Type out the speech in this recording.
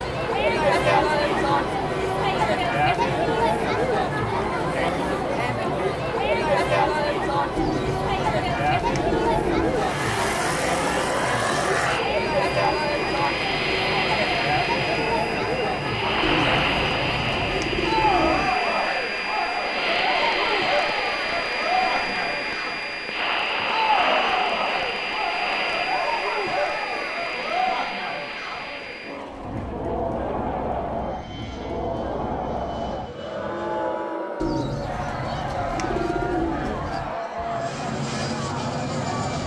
(no speech)